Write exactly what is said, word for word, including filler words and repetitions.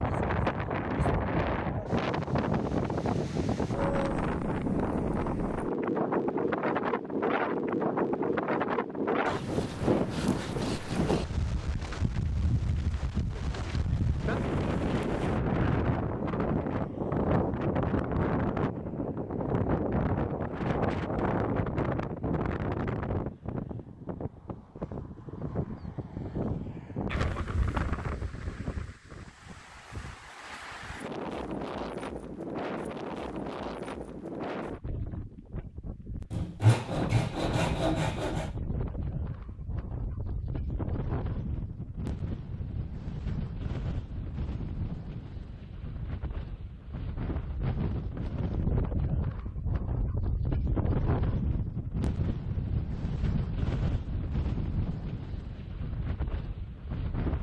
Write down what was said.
(no speech)